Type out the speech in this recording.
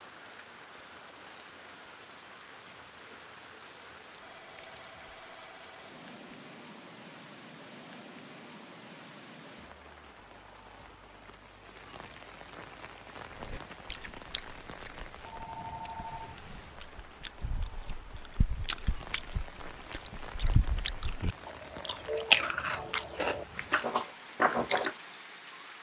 (no speech)